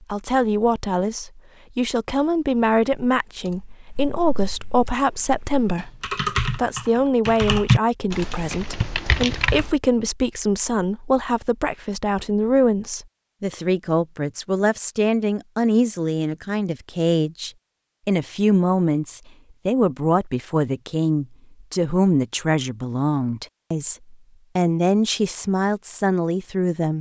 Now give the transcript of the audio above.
I'll tell you what, Alice, you shall come and be married at Matching in August or perhaps September. That's the only way in which I can be present, and if we can bespeak some sun, we'll have the breakfast out in the ruins." The three culprits were left standing uneasily in a kind of cage. In a few moments they were brought before the king, to whom the treasure belonged. And then she smiled sunnily through them.